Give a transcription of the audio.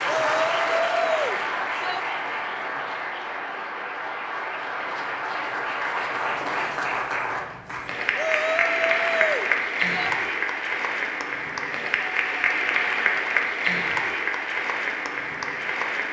(no speech)